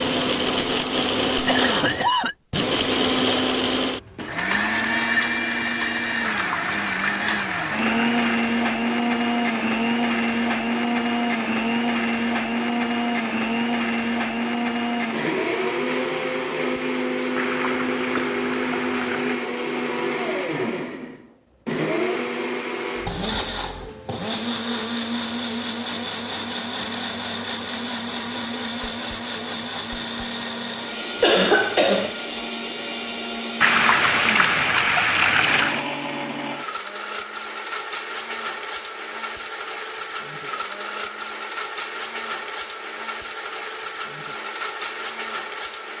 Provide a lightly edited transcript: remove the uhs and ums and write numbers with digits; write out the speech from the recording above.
(no speech)